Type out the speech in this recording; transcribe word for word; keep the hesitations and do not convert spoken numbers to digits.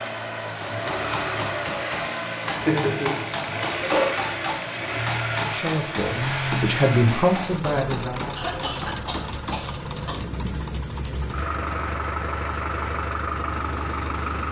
Shelf, which had been prompted by a desire.